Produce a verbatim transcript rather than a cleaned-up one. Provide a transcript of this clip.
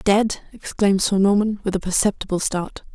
"Dead?" exclaimed Sir Norman, with a perceptible start.